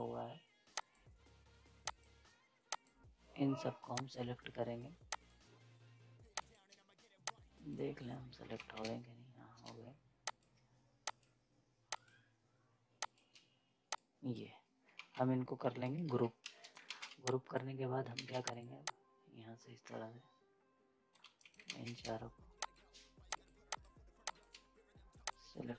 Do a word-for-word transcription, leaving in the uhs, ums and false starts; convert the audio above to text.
हुआ है, इन सब को हम सेलेक्ट करेंगे। देख लें हम सेलेक्ट हो गए कि नहीं। हाँ हो गए। ये हम इनको कर लेंगे ग्रुप। ग्रुप करने के बाद हम क्या करेंगे, अब यहाँ से इस तरह से इन चारों को सेलेक्ट